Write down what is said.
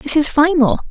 This is final.